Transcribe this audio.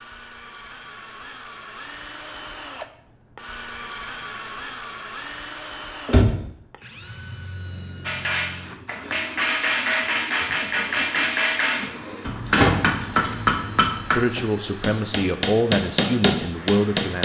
Spiritual supremacy of all that is human in the world of humanity.